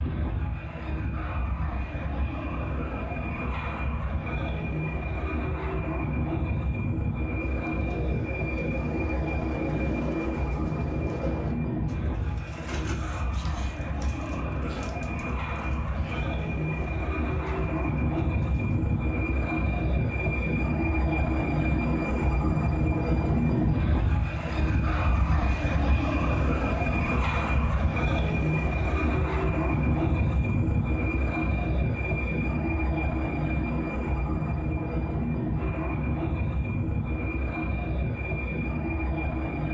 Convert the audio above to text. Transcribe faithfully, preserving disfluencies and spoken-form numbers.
(no speech)